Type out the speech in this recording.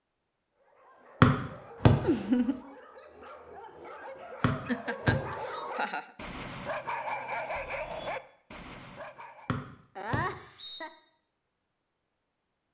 (no speech)